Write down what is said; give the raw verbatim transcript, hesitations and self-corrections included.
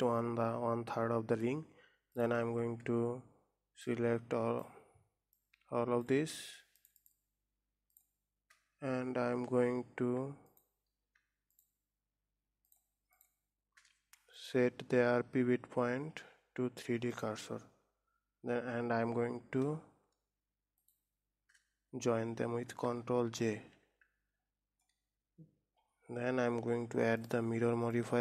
select one the one third of the ring. Then I'm going to select all all of this, and I'm going to set their pivot point to three D cursor. Then and I'm going to join them with Control J. Then I'm going to add the mirror modifier.